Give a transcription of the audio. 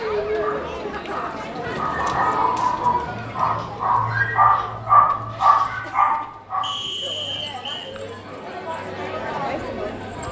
(no speech)